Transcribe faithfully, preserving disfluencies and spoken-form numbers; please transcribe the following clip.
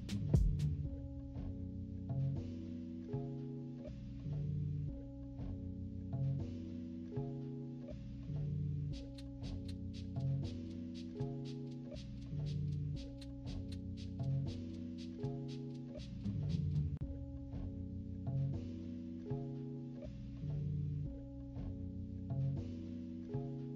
(no speech)